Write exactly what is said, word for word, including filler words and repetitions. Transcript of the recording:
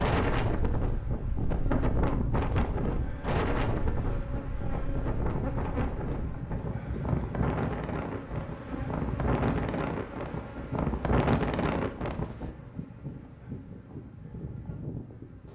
(no speech)